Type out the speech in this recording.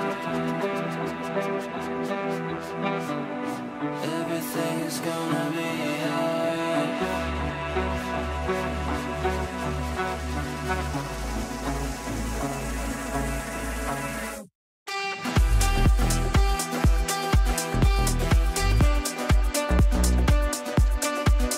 Everything's gonna be alright.